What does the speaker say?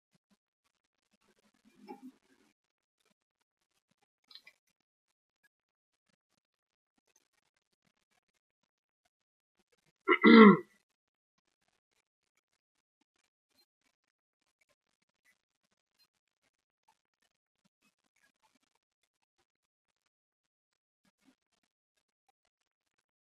(no speech)